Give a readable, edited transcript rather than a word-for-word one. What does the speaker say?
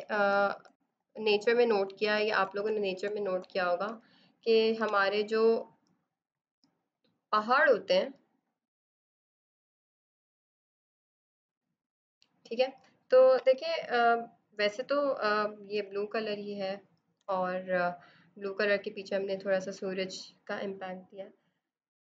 nature में note किया, या आप लोगों ने नेचर में नोट किया होगा कि हमारे जो पहाड़ होते हैं, ठीक है, तो देखिए वैसे तो ये ब्लू कलर ही है और ब्लू कलर के पीछे हमने थोड़ा सा सूरज का इम्पैक्ट दिया,